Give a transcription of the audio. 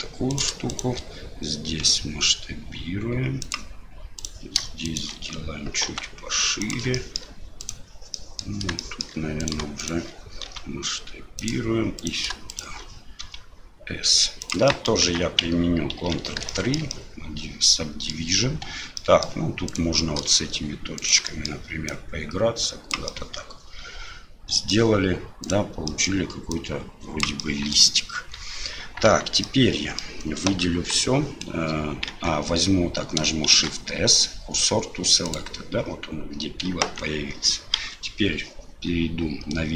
такую штуку. Здесь масштабируем. Здесь сделаем чуть пошире. Ну, тут, наверное, уже масштабируем и сюда. S. Да, тоже я применю Ctrl-3, Subdivision. Так, ну тут можно вот с этими точечками, например, поиграться куда-то так. Сделали, да, получили какой-то вроде бы листик. Так, теперь я выделю все. Возьму, так, нажму Shift-S, Cursor to Selected, да, вот он, где пивот появится. Теперь перейду на